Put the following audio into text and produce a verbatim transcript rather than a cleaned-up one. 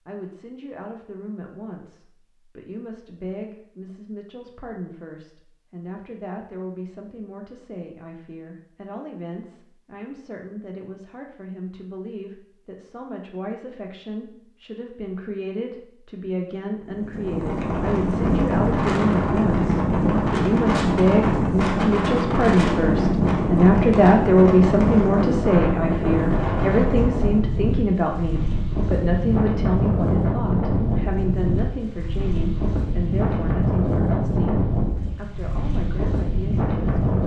I would send you out of the room at once, but you must beg Missus Mitchell's pardon first, and after that there will be something more to say, I fear. At all events, I am certain that it was hard for him to believe that so much wise affection should have been created to be again uncreated. I would send you out of the room at once, but you must beg Missus Mitchell's pardon first, and after that there will be something more to say, I fear. Everything seemed thinking about me, but nothing would tell me what it thought, having done nothing for Jamie, and therefore nothing for Elsie. After all my grand ideas